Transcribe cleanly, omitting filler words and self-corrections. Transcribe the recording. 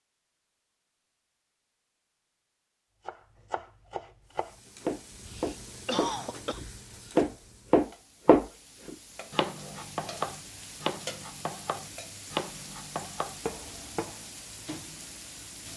(no speech)